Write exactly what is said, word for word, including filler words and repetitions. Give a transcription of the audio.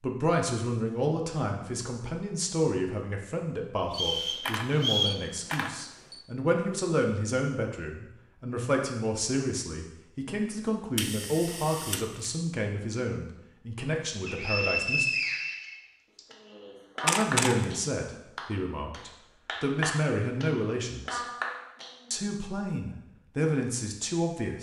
But Bryce was wondering all the time if his companion's story of having a friend at Barthorpe was no more than an excuse, and when he was alone in his own bedroom, and reflecting more seriously, he came to the conclusion that old Harker was up to some game of his own, in connection with the Paradise Mystery. I remember hearing it said, he remarked, that Miss Mary had no relations. Too plain. The evidence is too obvious.